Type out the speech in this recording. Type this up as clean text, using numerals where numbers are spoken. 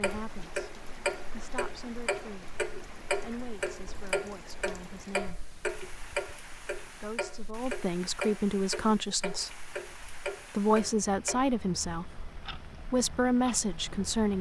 What happens? He stops under a tree and waits as for a voice calling his name. Ghosts of old things creep into his consciousness. The voices outside of himself whisper a message concerning